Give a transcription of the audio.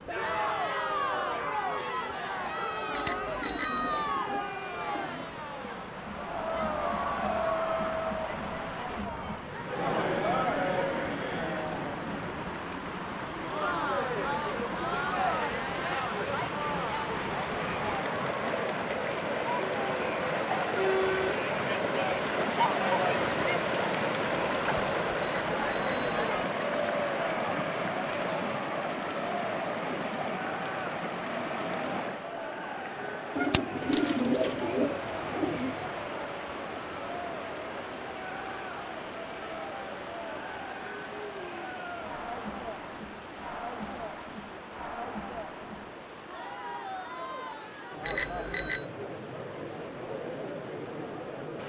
(no speech)